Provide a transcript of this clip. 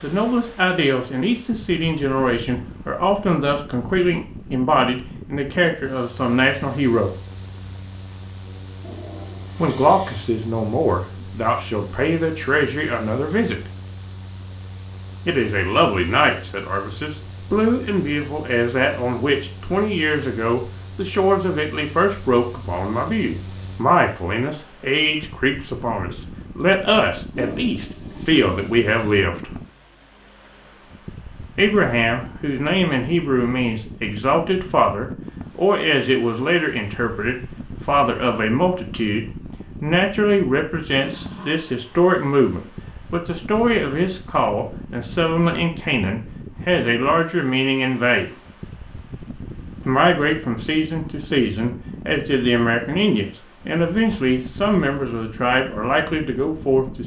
The noblest ideals in each succeeding generation are often thus concretely embodied in the character of some national hero. When Glaucus is no more, thou shalt pay the treasury another visit. It is a lovely night, said Arbaces, blue and beautiful as that on which 20 years ago the shores of Italy first broke upon my view. My Philinus, age creeps upon us. Let us, at least, feel that we have lived. Abraham, whose name in Hebrew means exalted father, or as it was later interpreted, father of a multitude, naturally represents this historic movement, but the story of his call and settlement in Canaan has a larger meaning and value. To migrate from season to season, as did the American Indians, and eventually some members of the tribe are likely to go forth to